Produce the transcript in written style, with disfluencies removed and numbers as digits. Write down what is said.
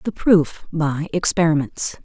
The proof by experiments.